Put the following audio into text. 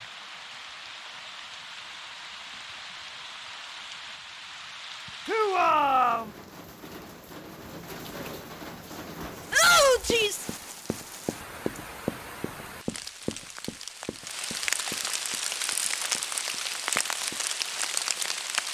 Oh, jeez!